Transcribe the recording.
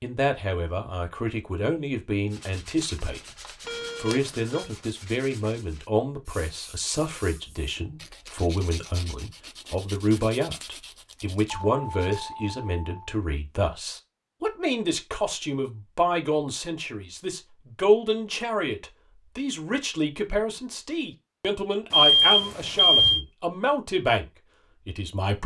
In that, however, our critic would only have been anticipating. For is there not at this very moment on the press a suffrage edition, for women only, of the Rubaiyat, in which one verse is amended to read thus: "What mean this costume of bygone centuries, this golden chariot, these richly caparisoned steeds? Gentlemen, I am a charlatan, a mountebank. It is my